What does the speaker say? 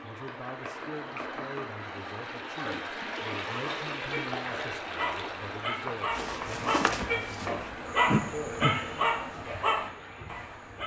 Measured by the skill displayed and the result achieved, there is no campaign in our history which better deserves such earnest and open mention.